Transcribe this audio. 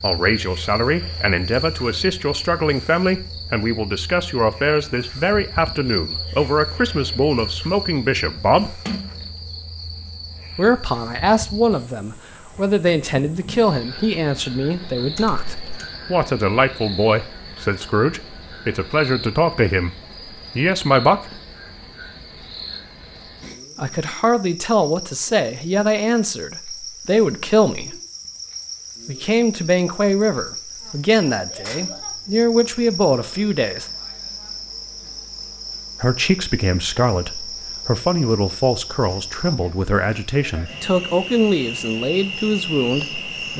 I'll raise your salary and endeavor to assist your struggling family, and we will discuss your affairs this very afternoon over a Christmas bowl of smoking bishop, Bob. Whereupon I asked one of them whether they intended to kill him. He answered me they would not. What a delightful boy, said Scrooge. It's a pleasure to talk to him. Yes, my buck? I could hardly tell what to say, yet I answered, they would kill me. We came to Banquet River again that day, near which we abode a few days. Her cheeks became scarlet. Her funny little false curls trembled with her agitation. Took oaken leaves and laid to his wound,